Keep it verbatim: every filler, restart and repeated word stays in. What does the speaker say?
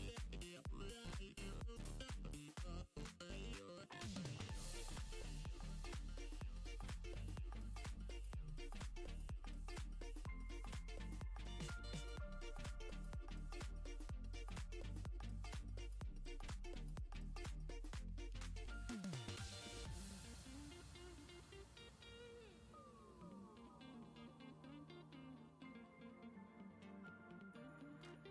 (no speech)